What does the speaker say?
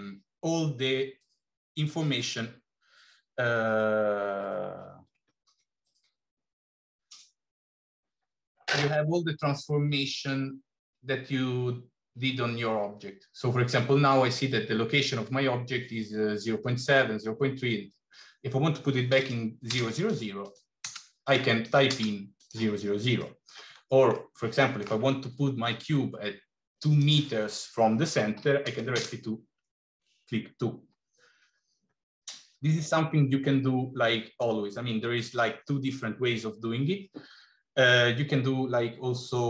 all the information you have all the transformation that you did on your object. So for example, now I see that the location of my object is 0.7, 0.3. If I want to put it back in 0, 0, 0, I can type in 0, 0, 0. Or for example, if I want to put my cube at 2 meters from the center, I can directly click 2. This is something you can do like always. I mean, there is like 2 different ways of doing it. You can do like also